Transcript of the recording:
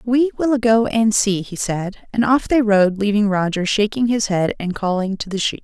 "We will go and see," he said, and off they rode, leaving Roger shaking his head and calling to the sheep.